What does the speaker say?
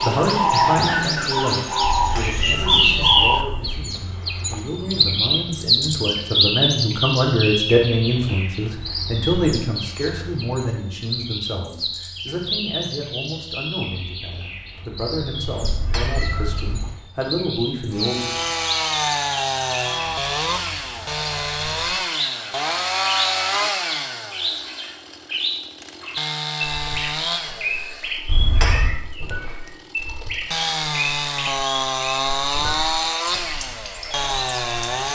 The heart is the final frontier link with its never-ceasing war of machines, bewildering the minds and intellects of the men who come under its deadening influences until they become scarcely more than machines themselves, is a thing as yet almost unknown in Japan. The brother himself, though not a Christian, had little belief in the old